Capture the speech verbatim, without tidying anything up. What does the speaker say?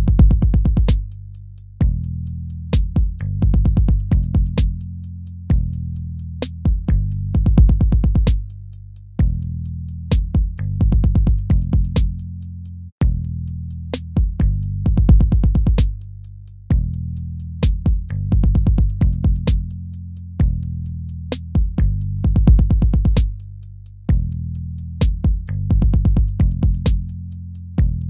(no speech)